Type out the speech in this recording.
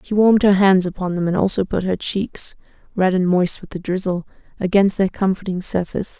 He warmed her hands upon them and also put her cheeks, red and moist with the drizzle, against their comforting surface.